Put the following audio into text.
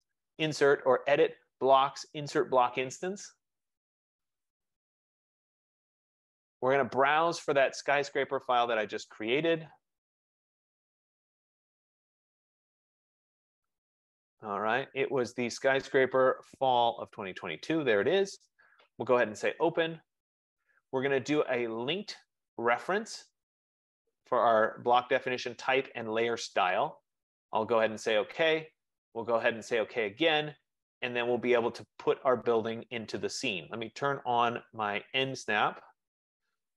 insert or edit blocks, insert block instance. We're going to browse for that skyscraper file that I just created. All right, it was the skyscraper fall of 2022. There it is. We'll go ahead and say open. We're going to do a linked reference for our block definition type and layer style. I'll go ahead and say okay. We'll go ahead and say okay again, and then we'll be able to put our building into the scene. Let me turn on my end snap